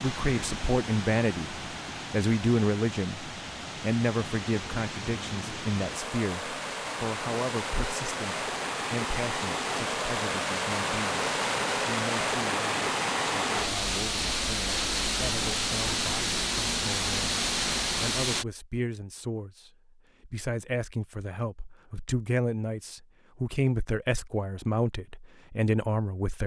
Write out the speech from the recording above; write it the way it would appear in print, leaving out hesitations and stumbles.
We crave support in vanity, as we do in religion, and never forgive contradictions in that sphere, for however persistent and passionate such prejudices may be, we may see that of its own body, and others with spears and swords, besides asking for the help of 2 gallant knights who came with their esquires mounted and in armor with their